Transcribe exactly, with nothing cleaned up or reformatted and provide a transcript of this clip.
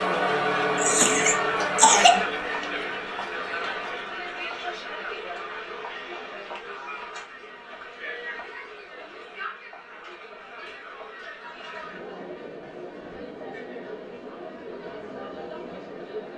(no speech)